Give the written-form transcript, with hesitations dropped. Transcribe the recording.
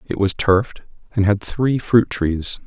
It was turfed and had 3 fruit trees